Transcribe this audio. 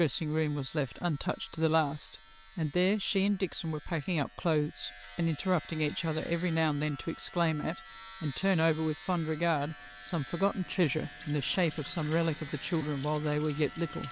dressing room was left untouched to the last, and there she and Dixon were packing up clothes, and interrupting each other every now and then to exclaim at, and turn over with fond regard, some forgotten treasure in the shape of some relic of the children while they were yet little.